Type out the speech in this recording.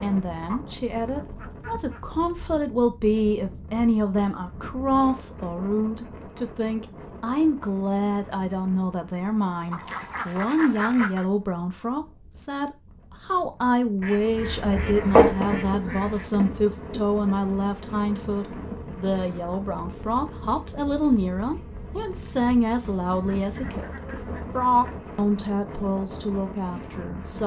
And then, she added, what a comfort it will be if any of them are cross or rude, to think, I'm glad I don't know that they're mine. One young yellow-brown frog said, how I wish I did not have that bothersome 5th toe on my left hind foot. The yellow-brown frog hopped a little nearer and sang as loudly as he could. Frog, own tadpoles to look after.